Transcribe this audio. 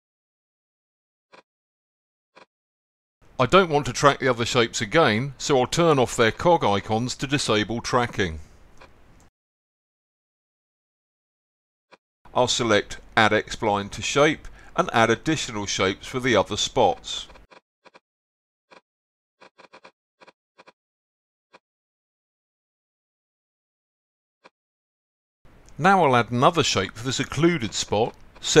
I don't want to track the other shapes again, so I'll turn off their cog icons to disable tracking. I'll select Add X-Spline to Shape and add additional shapes for the other spots. Now I'll add another shape for the secluded spot,